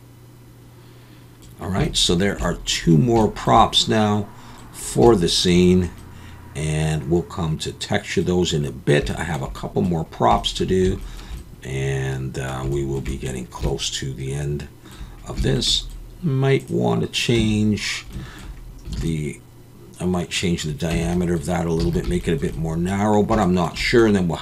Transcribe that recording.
All right, so there are 2 more props now for the scene, and we'll come to texture those in a bit. I have a couple more props to do, and we will be getting close to the end of this. Might want to change I might change the diameter of that a little bit, make it a bit more narrow, but I'm not sure, and then we'll